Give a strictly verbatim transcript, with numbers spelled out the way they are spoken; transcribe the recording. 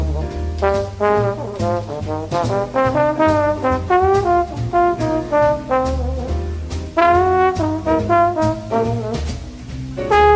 (no speech)